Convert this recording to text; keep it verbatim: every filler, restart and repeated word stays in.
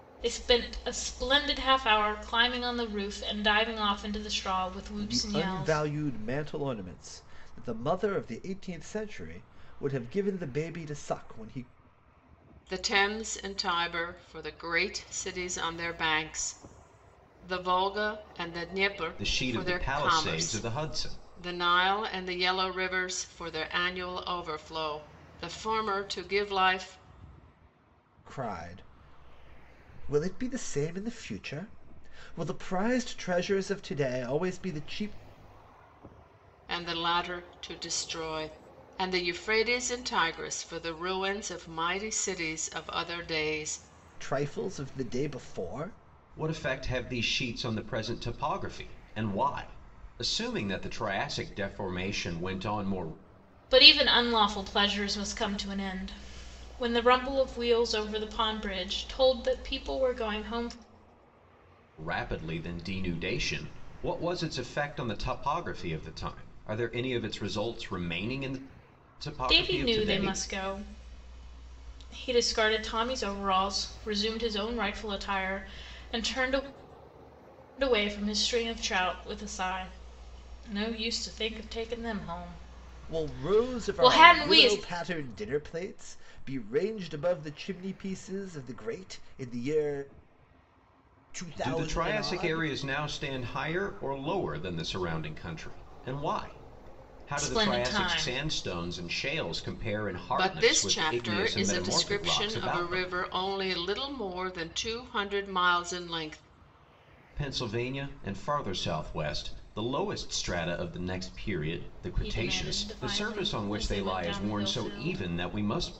They spent a splendid half hour climbing on the roof and diving off into the straw with whoops and yells. Unvalued mantle ornaments that the mother of the eighteenth century would have given the baby to suck when he... The Thames and Tiber for the great cities on their banks, the Volga and the Dnieper the sheet for of their the Palisades commerce, of the Hudson, the Nile and the Yellow rivers for their annual overflow, the former to give life... Cried, will it be the same in the future? Will the prized treasures of today always be the cheap... And the latter to destroy, and the Euphrates and Tigris for the ruins of mighty cities of other days. Trifles of the day before? What effect have these sheets on the present topography, and why? Assuming that the Triassic deformation went on more... But even unlawful pleasures must come to an end. When the rumble of wheels over the pond bridge told that people were going home rapidly than denudation, what was its effect on the topography of the time? Are there any of its results remaining in the topography Davy of knew today? They must go. He discarded Tommy's overalls, resumed his own rightful attire, and turned away from his string of trout with a sigh. No use to think of taking them home. Will rows of well, our willow-patterned dinner plates be ranged above the chimney pieces of the grate in the year two thousand? Do the Triassic areas now stand higher or lower than the surrounding country, and why? How do Splendid the Triassic time. sandstones and shales compare in hardness But this with chapter is a description of a river them? only a little more than two hundred miles in length. Pennsylvania and farther southwest, the lowest strata of the next period, the Cretaceous, the surface on which they lie is worn so even that we must